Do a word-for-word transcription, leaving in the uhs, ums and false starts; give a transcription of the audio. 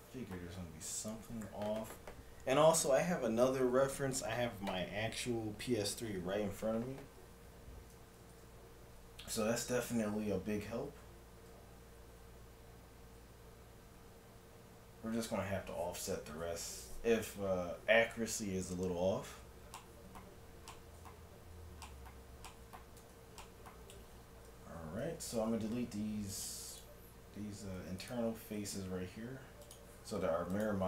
figured there's gonna be something off. And also, I have another reference. I have my actual P S three right in front of me. So that's definitely a big help. We're just going to have to offset the rest if uh, accuracy is a little off. Alright, so I'm going to delete these, these uh, internal faces right here so that our mirror